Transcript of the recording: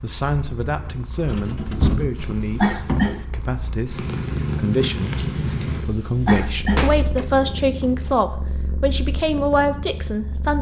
The science of adapting sermon to spiritual needs, capacities, conditions of the congregation. Away to the first choking sob, when she became aware of Dixon standing